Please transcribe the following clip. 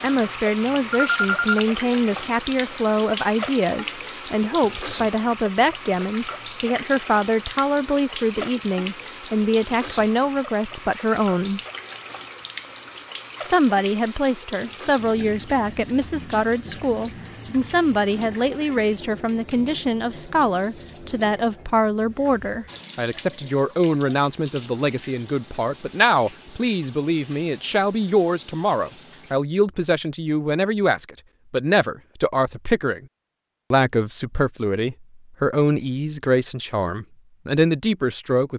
Emma spared no exertions to maintain this happier flow of ideas, and hoped, by the help of backgammon, to get her father tolerably through the evening, and be attacked by no regrets but her own. Somebody had placed her, several years back, at Mrs. Goddard's school, and somebody had lately raised her from the condition of scholar to that of parlor boarder. I had accepted your own renouncement of the legacy in good part, but now, please believe me, it shall be yours tomorrow. I'll yield possession to you whenever you ask it, but never to Arthur Pickering. Lack of superfluity, her own ease, grace, and charm, and in the deeper stroke, with